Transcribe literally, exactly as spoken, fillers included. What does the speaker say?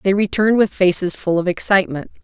They returned with faces full of excitement.